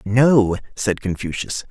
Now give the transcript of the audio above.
No, said Confucius.